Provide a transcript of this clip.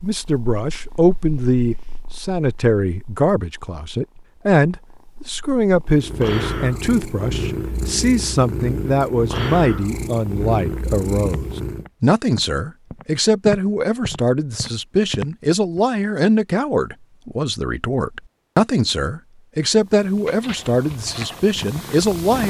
Mr. Brush opened the sanitary garbage closet and, screwing up his face and toothbrush, seized something that was mighty unlike a rose. "Nothing, sir, except that whoever started the suspicion is a liar and a coward," was the retort. "Nothing, sir, except that whoever started the suspicion is a liar